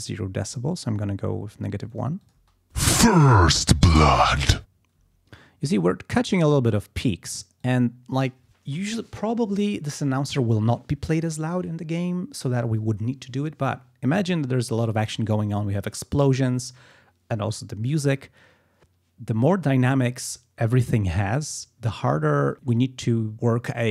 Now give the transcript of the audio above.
0 decibels. I'm going to go with -1. First blood. You see, we're catching a little bit of peaks, and like usually probably this announcer will not be played as loud in the game so that we would need to do it. But imagine that there's a lot of action going on. We have explosions and also the music. The more dynamics everything has, the harder we need to work a